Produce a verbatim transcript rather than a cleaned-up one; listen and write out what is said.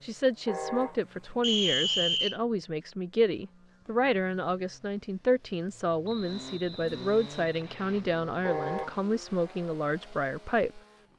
She said she had smoked it for twenty years, and it always makes me giddy. The writer, in August nineteen thirteen, saw a woman seated by the roadside in County Down, Ireland, calmly smoking a large briar pipe.